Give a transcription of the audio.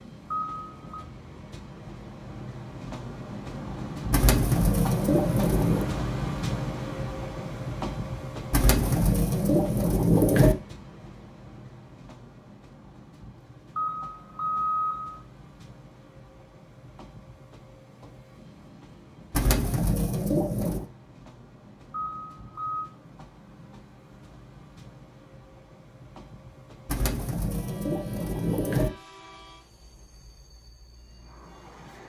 (no speech)